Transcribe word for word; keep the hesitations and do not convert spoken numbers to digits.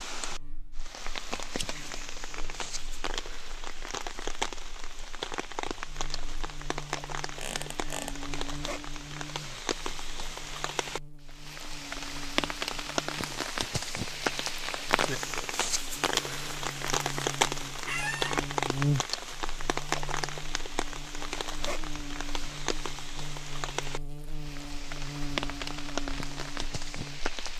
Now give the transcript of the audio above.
(no speech)